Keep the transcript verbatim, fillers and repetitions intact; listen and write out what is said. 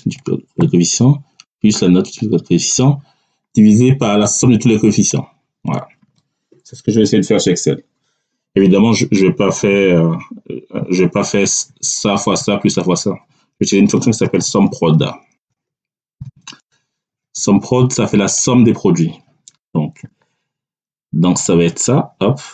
du coefficient plus la note du coefficient divisé par la somme de tous les coefficients. Voilà. C'est ce que je vais essayer de faire chez Excel. Évidemment, je ne vais pas faire, euh, je vais pas faire ça fois ça plus ça fois ça. Je vais utiliser une fonction qui s'appelle SUMPROD. SUMPROD, ça fait la somme des produits. Donc, donc ça va être ça. Hop.